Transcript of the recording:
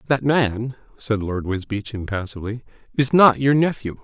"That man," said Lord Wisbeach impassively, "is not your nephew."